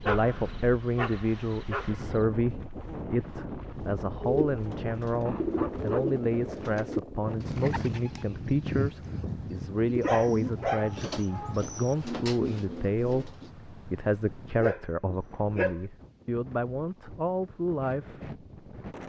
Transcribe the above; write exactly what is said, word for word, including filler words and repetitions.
the life of every individual if we survey it as a whole and in general, and only lay stress upon its most significant features, is really always a tragedy, but gone through in detail, it has the character of a comedy, fueled by want all through life.